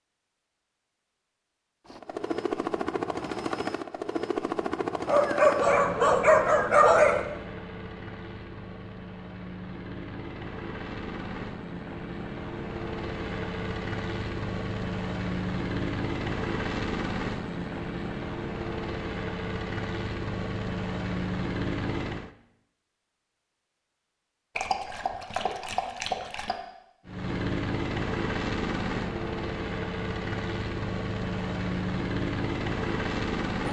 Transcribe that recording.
(no speech)